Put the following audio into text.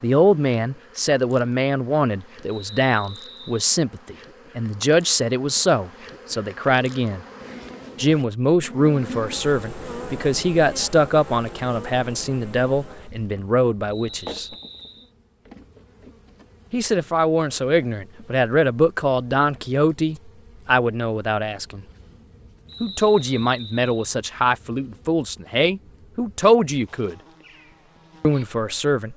The old man said that what a man wanted that was down was sympathy, and the judge said it was so they cried again. Jim was most ruined for a servant, because he got stuck up on account of having seen the devil and been rode by witches. He said if I weren't so ignorant, but had read a book called Don Quixote, I would know without asking. Who told you mightn't meddle with such highfalutin foolishness, hey? Who told you could? Ruined for a servant,